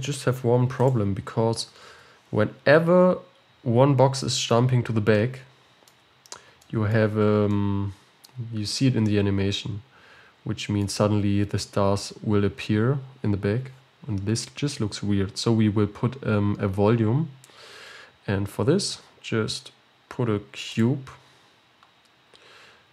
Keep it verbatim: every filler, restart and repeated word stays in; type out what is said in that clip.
just have one problem, because whenever one box is jumping to the back, you have um, you see it in the animation, which means suddenly the stars will appear in the back, and this just looks weird. So we will put um, a volume, and for this just put a cube